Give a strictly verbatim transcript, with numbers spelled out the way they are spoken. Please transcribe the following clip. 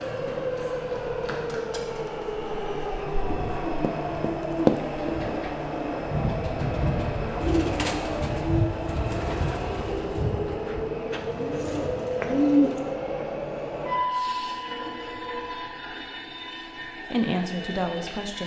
In answer to Dolly's question,